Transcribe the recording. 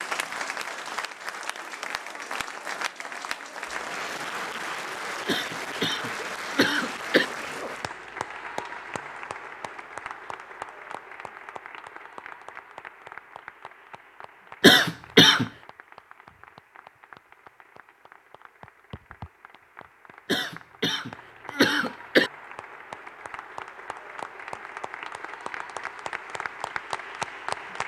(no speech)